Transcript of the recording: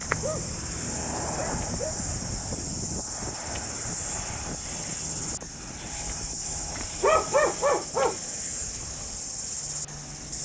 (no speech)